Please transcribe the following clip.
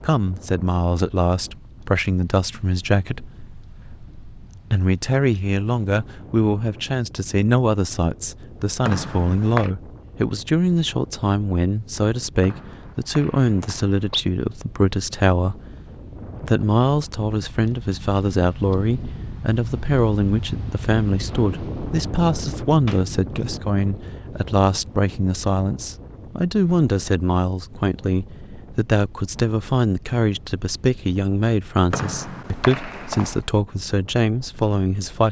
"Come," said Myles at last, brushing the dust from his jacket, "an we tarry here longer we will have chance to see no other sights. The sun is falling low." It was during the short time when, so to speak, the two owned the solitude of the Brutus Tower, that Myles told his friend of his father's outlawry, and of the peril in which the family stood. "This passeth wonder," said Gascoyne, at last breaking the silence. "I do wonder," said Myles, quaintly, "that thou couldst ever find the courage to bespeak a young maid, Francis," since the talk with Sir James, following his fight